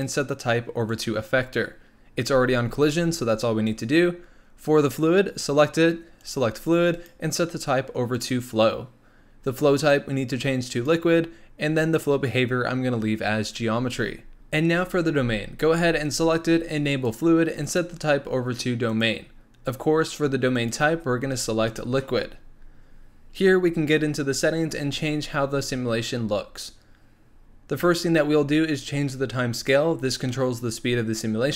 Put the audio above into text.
and set the type over to effector. It's already on collision, so that's all we need to do. For the fluid, select it, select fluid, and set the type over to flow. The flow type we need to change to liquid, and then the flow behavior I'm going to leave as geometry. And now for the domain, go ahead and select it, enable fluid, and set the type over to domain. Of course, for the domain type, we're going to select liquid. Here we can get into the settings and change how the simulation looks. The first thing that we'll do is change the time scale. This controls the speed of the simulation.